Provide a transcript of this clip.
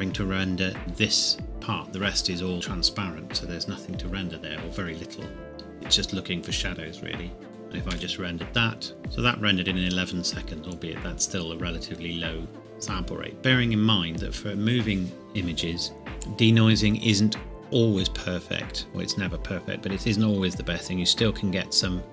to render this part. The rest is all transparent, so there's nothing to render there, or very little. It's just looking for shadows really. And if I just rendered that, so that rendered in 11 seconds, albeit that's still a relatively low sample rate. Bearing in mind that for moving images, denoising isn't always perfect. Well, it's never perfect, but it isn't always the best thing. You still can get some